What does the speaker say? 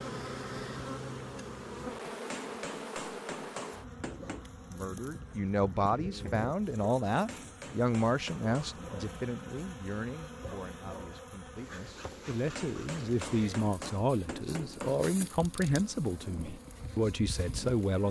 Murdered. You know bodies found and all that? Young Martian asked, diffidently, yearning for an obvious completeness. The letters, if these marks are letters, are incomprehensible to me. What you said so well on